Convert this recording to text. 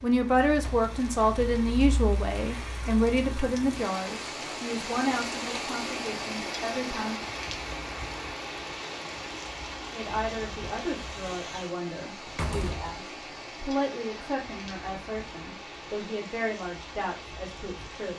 When your butter is worked and salted in the usual way and ready to put in the jars, use 1 ounce of this composition every time. Did either of the others throw it, I wonder? Jude asked, politely accepting her assertion, though he had very large doubts as to its truth.